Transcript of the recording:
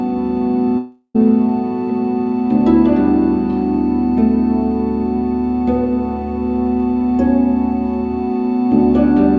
(no speech)